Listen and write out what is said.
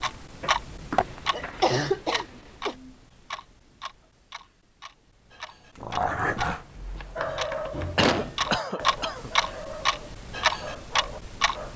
(no speech)